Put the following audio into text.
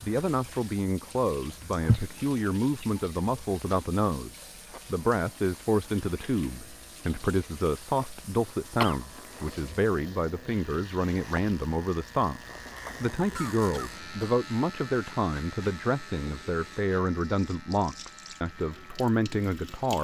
the other nostril being closed by a peculiar movement of the muscles about the nose. The breath is forced into the tube, and produces a soft, dulcet sound, which is varied by the fingers running at random over the stops. The Taiti girls devote much of their time to the dressing of their fair and redundant locks, the act of tormenting a guitar